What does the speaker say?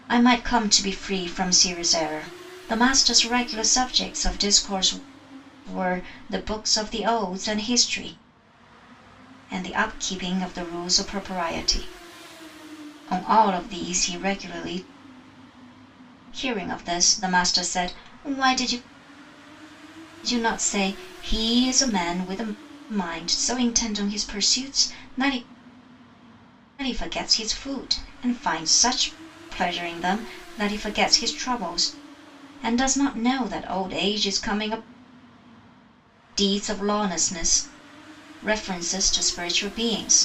I might come to be free from serious error. The Master's regular subjects of discourse were the books of the Odes and history, and the upkeeping of the rules of propriety. On all of these he regularly. Hearing of this, the Master said, "Why did you not say, 'He is a man with a mind so intent on his pursuits that he forgets his food, and finds such pleasure in them that he forgets his troubles, and does not know that old age is coming upon deeds of lawlessness, references to spiritual beings,